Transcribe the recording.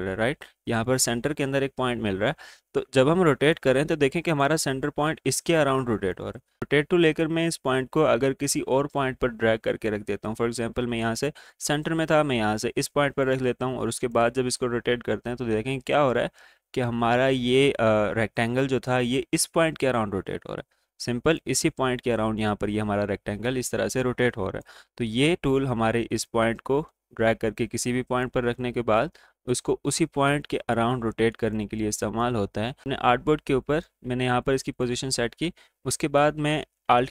है, राइट। यहाँ पर सेंटर के अंदर एक पॉइंट मिल रहा है, तो जब हम रोटेट करें तो देखें कि हमारा सेंटर पॉइंट इसके अराउंड रोटेट हो रहा है। रोटेट टू लेकर मैं इस पॉइंट को अगर किसी और पॉइंट पर ड्रैग करके रख देता हूँ, फॉर एग्जांपल मैं यहाँ से सेंटर में था, मैं यहाँ से इस पॉइंट पर रख लेता हूँ और उसके बाद जब इसको रोटेट करते हैं तो देखें क्या हो रहा है कि हमारा ये रेक्टेंगल जो था ये इस पॉइंट के अराउंड रोटेट हो रहा है। सिंपल इसी पॉइंट के अराउंड यहाँ पर ये हमारा रेक्टेंगल इस तरह से रोटेट हो रहा है। तो ये टूल हमारे इस पॉइंट को ड्रैग करके किसी भी पॉइंट पर रखने के बाद उसको उसी पॉइंट के अराउंड रोटेट करने के लिए इस्तेमाल होता है। अपने आर्टबोर्ड के ऊपर मैंने यहाँ पर इसकी पोजीशन सेट की, उसके बाद मैं आल्ट